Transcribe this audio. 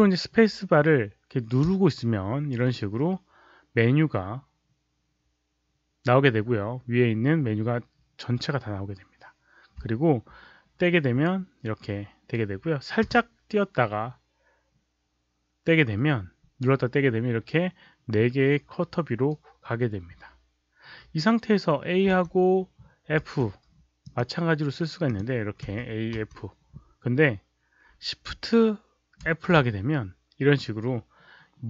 이제 스페이스바를 이렇게 누르고 있으면 이런 식으로 메뉴가 나오게 되고요. 위에 있는 메뉴가 전체가 다 나오게 됩니다. 그리고 떼게 되면 이렇게 되게 되고요. 살짝 띄었다가 떼게 되면, 눌렀다 떼게 되면 이렇게 4개의 커터비로 가게 됩니다. 이 상태에서 A하고 F 마찬가지로 쓸 수가 있는데, 이렇게 A, F. 근데 Shift F를 하게 되면 이런 식으로